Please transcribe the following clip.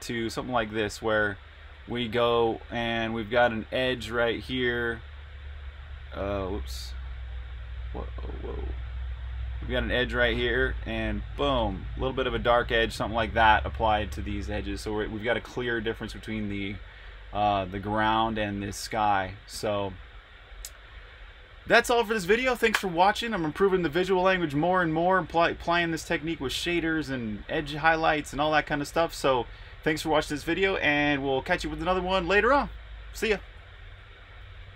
to something like this, where we go and we've got an edge right here. Whoops. Whoa. We've got an edge right here, and boom, a little bit of a dark edge, something like that, applied to these edges. So we've got a clear difference between the ground and the sky. So that's all for this video. Thanks for watching. I'm improving the visual language more and more, applying this technique with shaders and edge highlights and all that kind of stuff. So thanks for watching this video, and we'll catch you with another one later on. See ya.